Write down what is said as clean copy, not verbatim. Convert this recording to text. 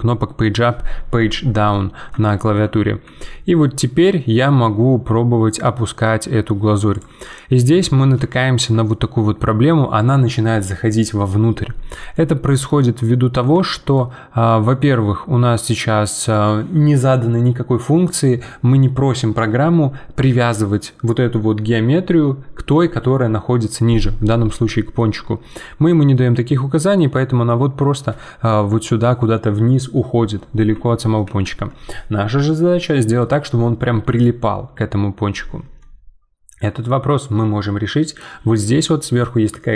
кнопок Page Up, Page Down на клавиатуре. И вот теперь я могу пробовать опускать эту глазурь. И здесь мы натыкаемся на вот такую вот проблему, она начинает заходить вовнутрь. Это происходит ввиду того, что, во-первых, у нас сейчас не задано никакой функции, мы не просим программу привязывать вот эту вот геометрию к той, которая находится ниже, в данном случае к пончику. Мы ему не даем таких указаний, поэтому она вот просто вот сюда куда-то вниз уходит, далеко от самого пончика. Наша же задача сделать так, чтобы он прям прилипал к этому пончику. Этот вопрос мы можем решить. Вот здесь вот сверху есть такая